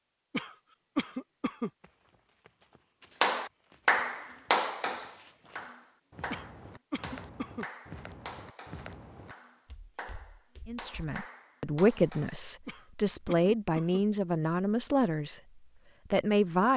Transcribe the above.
Instrument wickedness displayed by means of anonymous letters that may vie